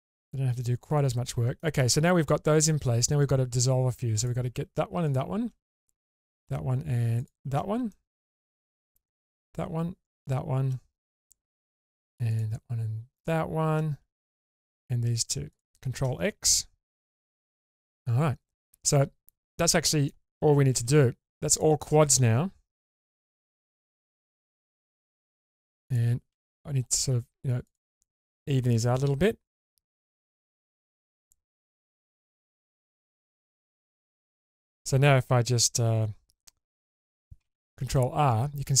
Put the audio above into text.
I don't have to do quite as much work. Okay, so now we've got those in place. Now we've got to dissolve a few. So we've got to get that one and that one. That one and that one. That one, that one. And that one and that one. And these two. Control X. All right. So that's actually all we need to do. That's all quads now. And I need to sort of, you know, even these out a little bit. So now if I just Control R, you can